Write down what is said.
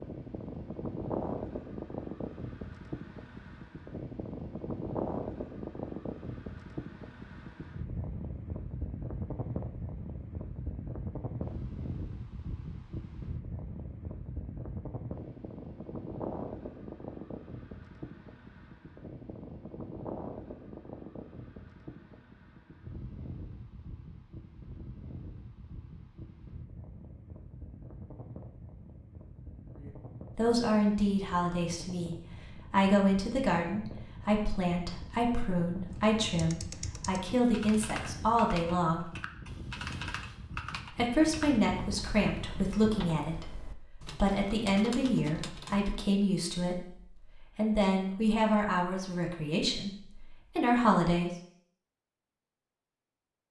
Those are indeed holidays to me. I go into the garden, I plant, I prune, I trim, I kill the insects all day long. At first my neck was cramped with looking at it, but at the end of a year I became used to it. And then we have our hours of recreation and our holidays.